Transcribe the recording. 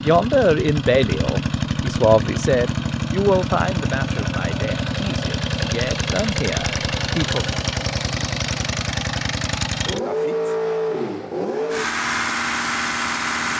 "Yonder in Belial," he suavely said, "you will find the matter of my death easier to get than here." He took it.